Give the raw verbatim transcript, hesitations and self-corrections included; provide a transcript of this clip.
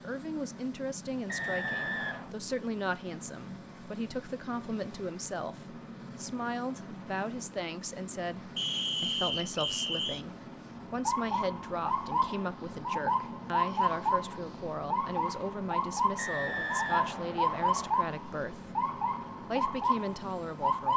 Irving was interesting and striking, though certainly not handsome, but he took the compliment to himself, smiled, bowed his thanks, and said, I felt myself slipping. Once my head dropped and came up with a jerk. I had our first real quarrel, and it was over my dismissal of the Scotch lady of aristocratic birth. Life became intolerable for a